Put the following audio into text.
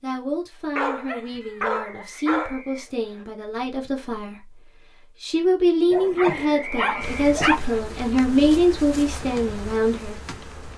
Thou wilt find her weaving yarn of sea purple stain by the light of the fire. She will be leaning her head back against the pillow, and her maidens will be standing round her.